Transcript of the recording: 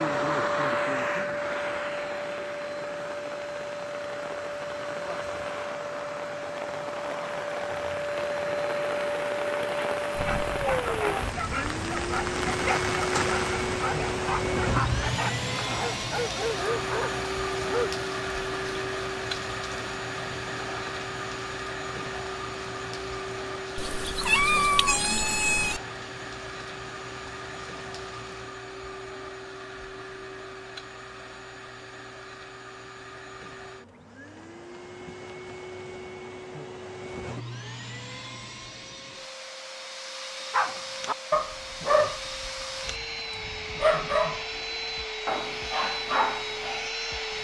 (no speech)